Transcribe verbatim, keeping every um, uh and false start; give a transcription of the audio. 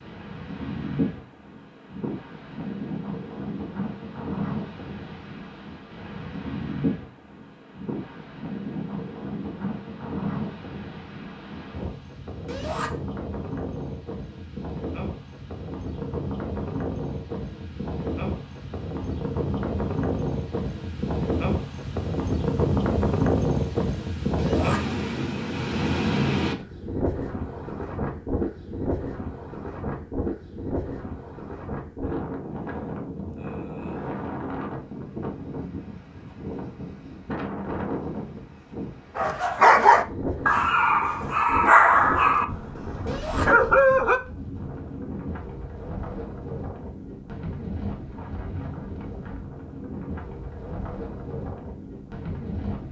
(no speech)